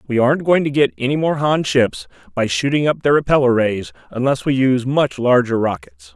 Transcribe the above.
We aren't going to get any more Han ships by shooting up their repeller rays unless we use much larger rockets.